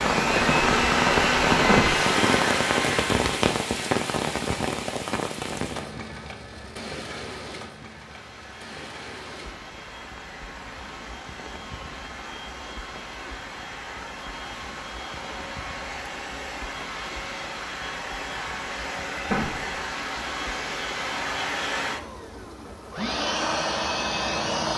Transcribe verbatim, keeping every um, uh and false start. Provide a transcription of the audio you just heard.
(no speech)